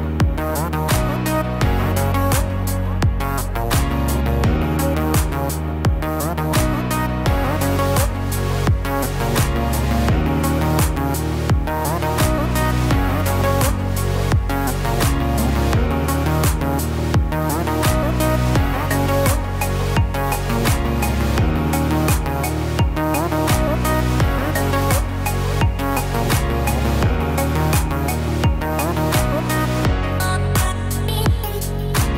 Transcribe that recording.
(no speech)